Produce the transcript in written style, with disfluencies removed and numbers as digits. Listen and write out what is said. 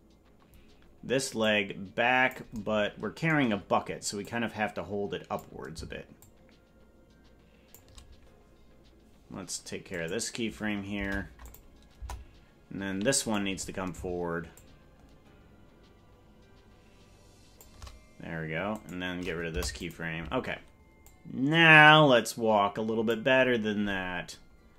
this leg back, but we're carrying a bucket, so we kind of have to hold it upwards a bit. Let's take care of this keyframe here. And then this one needs to come forward. There we go. And then get rid of this keyframe. Okay. Now let's walk a little bit better than that.